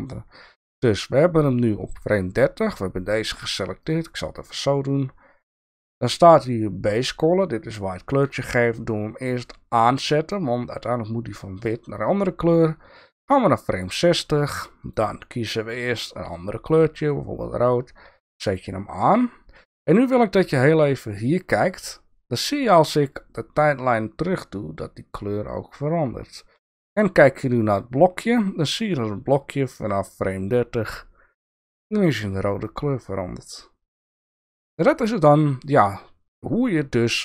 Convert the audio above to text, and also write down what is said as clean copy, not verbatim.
anderen. Dus we hebben hem nu op frame 30. We hebben deze geselecteerd. Ik zal het even zo doen. Dan staat hier base color. Dit is waar je het kleurtje geeft. Doen we hem eerst aanzetten. Want uiteindelijk moet hij van wit naar een andere kleur. Gaan we naar frame 60. Dan kiezen we eerst een andere kleurtje. Bijvoorbeeld rood. Zet je hem aan. En nu wil ik dat je heel even hier kijkt. Dan zie je als ik de tijdlijn terug doe. Dat die kleur ook verandert. En kijk je nu naar het blokje. Dan zie je dat het blokje vanaf frame 30. Nu is in de rode kleur veranderd. En dat is het dan. Ja, hoe je dus